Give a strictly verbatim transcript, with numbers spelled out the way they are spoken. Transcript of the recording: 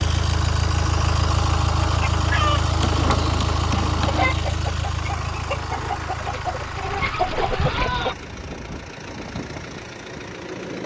(no speech)